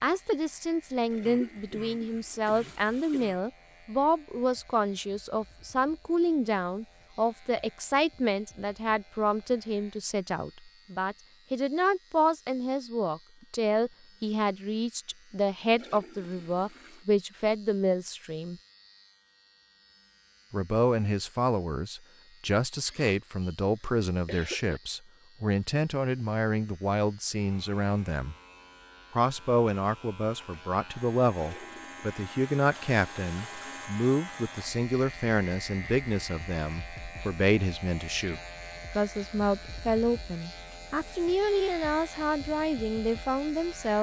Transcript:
As the distance lengthened between himself and the mill, Bob was conscious of some cooling down of the excitement that had prompted him to set out, but he did not pause in his walk till he had reached the head of the river which fed the mill stream. Ribaut and his followers, just escaped from the dull prison of their ships, were intent on admiring the wild scenes around them. Crossbow and arquebus were brought to the level, but the Huguenot captain, moved with the singular fairness and bigness of them, forbade his men to shoot. Gus's mouth fell open. After nearly an hour's hard riding, they found themselves